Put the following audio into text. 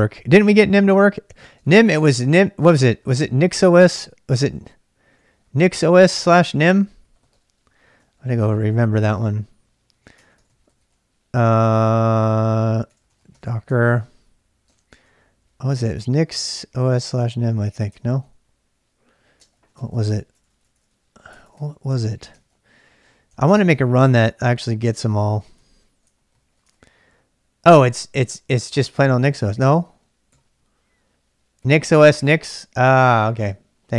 work. Didn't we get Nim to work? Nim, it was Nim. What was it? Was it NixOS? Was it NixOS/Nim? I think I'll remember that one. Docker. What was it? It was NixOS/Nim, I think. No? What was it? What was it? I want to make a run that actually gets them all. Oh, it's just plain on NixOS. No? NixOS Nix. Ah, okay.